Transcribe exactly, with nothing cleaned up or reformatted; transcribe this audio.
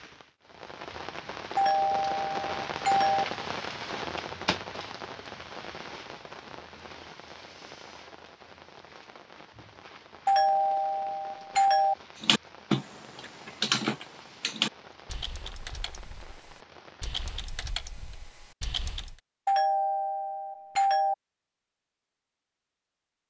(no speech)